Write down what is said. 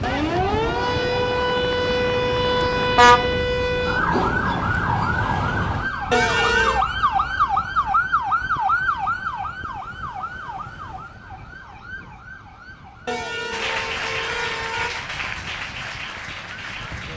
(no speech)